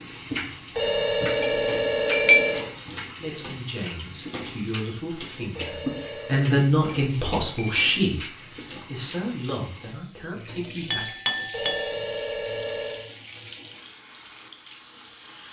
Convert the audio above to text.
Ned and James, to your little finger, and the not impossible sheet is so long that I can't take you back.